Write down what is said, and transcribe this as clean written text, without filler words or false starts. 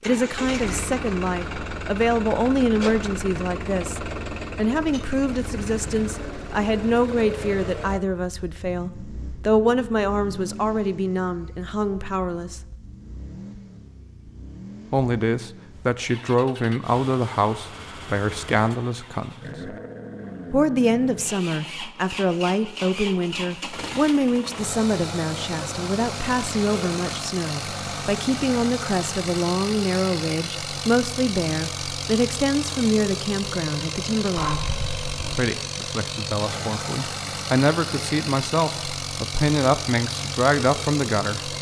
It is a kind of second life, available only in emergencies like this, and having proved its existence, I had no great fear that either of us would fail, though one of my arms was already benumbed and hung powerless. Only this, that she drove him out of the house by her scandalous conduct. Toward the end of summer, after a light, open winter, one may reach the summit of Mount Shasta without passing over much snow, by keeping on the crest of a long, narrow ridge, mostly bare, that extends from near the campground at the timberline. Pretty, reflected Bella scornfully. I never could see it myself. A painted up minx dragged up from the gutter.